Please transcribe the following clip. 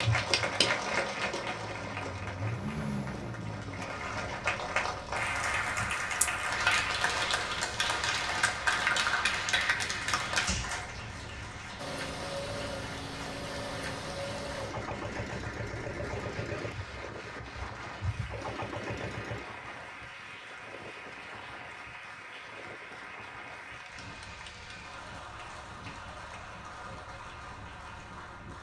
(no speech)